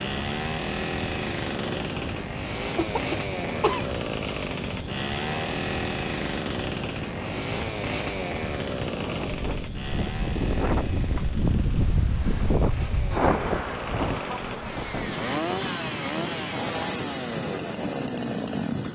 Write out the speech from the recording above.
(no speech)